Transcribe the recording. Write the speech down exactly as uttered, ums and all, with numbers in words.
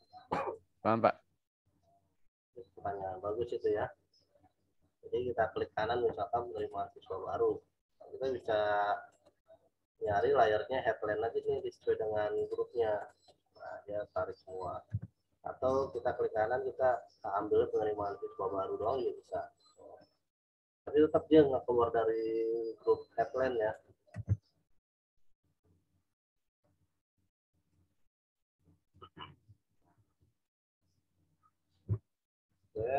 Paham Pak? Bagus itu ya. Jadi kita klik kanan misalkan menerima mahasiswa baru. Kita bisa nyari layarnya headline aja nih sesuai dengan grupnya. Nah, dia tarik semua. Atau kita klik kanan, kita ambil penerimaan siswa baru doang ya bisa. Tapi tetap dia nggak keluar dari grup headline ya.